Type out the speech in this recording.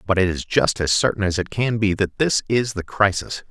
but it is just as certain as it can be that this is the crisis.